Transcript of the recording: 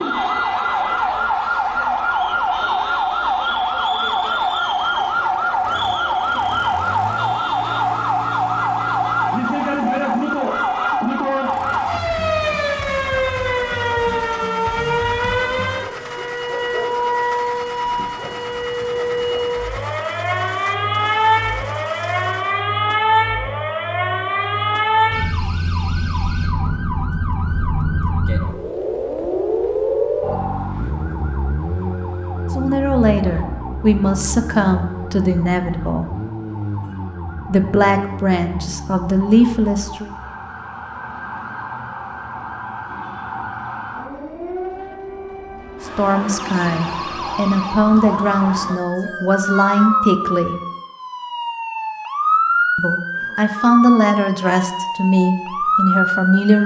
Sooner or later, we must succumb to the inevitable. The black branches of the leafless tree. Stormy sky, and upon the ground snow was lying thickly. I found a letter addressed to me in her familiar